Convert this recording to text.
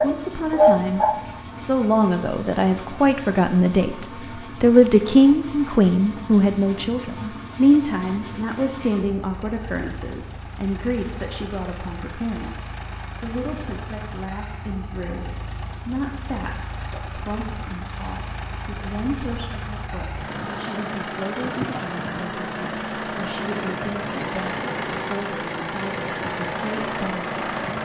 Once upon a time, so long ago that I have quite forgotten the date, there lived a king and queen who had no children. Meantime, notwithstanding awkward occurrences and griefs that she brought upon her parents, the little princess laughed and grew, not fat, but plump and tall. With one push of her foot, she would be floating in the air above her head, or she would go dancing backward and forward and sideways like a great ball.